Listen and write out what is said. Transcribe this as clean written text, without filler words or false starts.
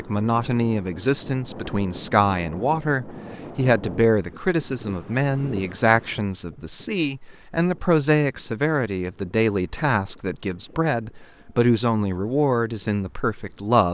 monotony of existence between sky and water. He had to bear the criticism of men, the exactions of the sea, and the prosaic severity of the daily task that gives bread, but whose only reward is in the perfect love